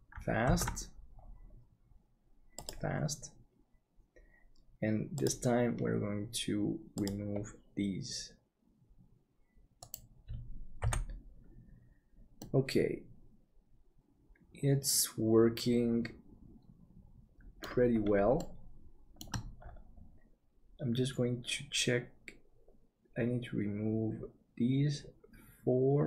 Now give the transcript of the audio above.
fast, and this time we're going to remove these. Okay, it's working pretty well. I'm just going to check. I need to remove these 4.